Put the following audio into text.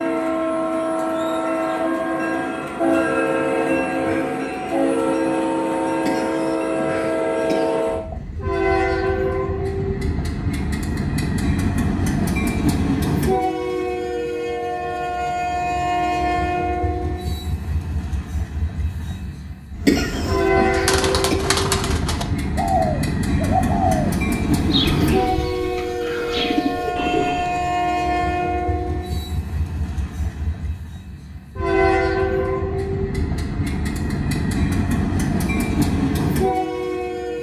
(no speech)